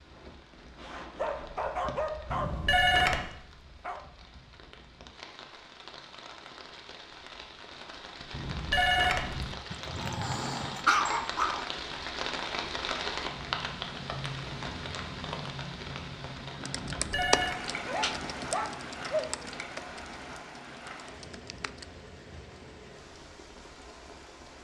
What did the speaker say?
(no speech)